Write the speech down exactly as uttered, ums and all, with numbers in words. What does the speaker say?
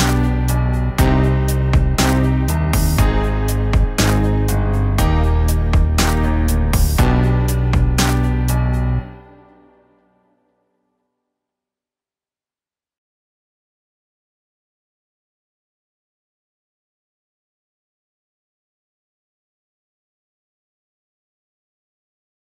(no speech)